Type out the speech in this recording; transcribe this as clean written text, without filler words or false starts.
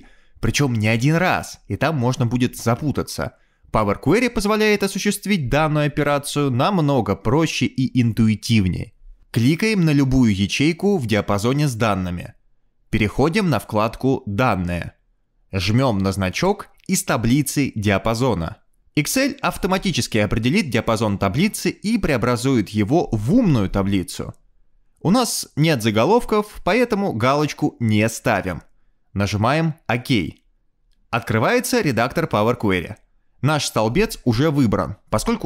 Причем не один раз, и там можно будет запутаться. Power Query позволяет осуществить данную операцию намного проще и интуитивнее. Кликаем на любую ячейку в диапазоне с данными. Переходим на вкладку «Данные». Жмем на значок из таблицы диапазона. Excel автоматически определит диапазон таблицы и преобразует его в умную таблицу. У нас нет заголовков, поэтому галочку не ставим. Нажимаем «Ок». Открывается редактор Power Query. Наш столбец уже выбран, поскольку